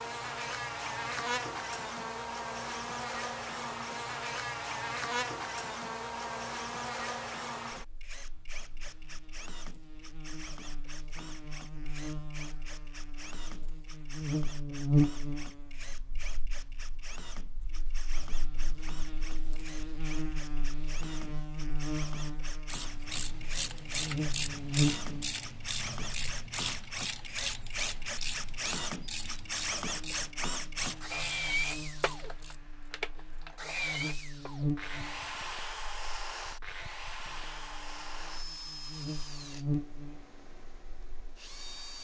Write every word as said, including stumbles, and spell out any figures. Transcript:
(no speech)